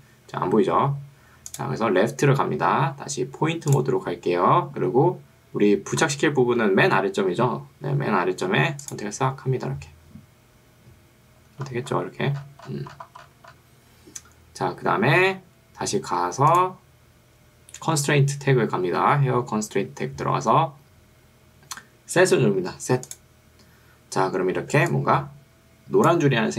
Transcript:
자, 안 보이죠? 자, 그래서 left를 갑니다. 다시 포인트 모드로 갈게요. 그리고 우리 부착시킬 부분은 맨 아래점이죠. 네, 맨 아래점에 선택을 싹 합니다. 이렇게. 되겠죠? 이렇게. 자, 그 다음에 다시 가서 constraint 태그를 갑니다. 헤어 constraint 태그 들어가서 set을 누릅니다. set. 자, 그럼 이렇게 뭔가 노란 줄이 하나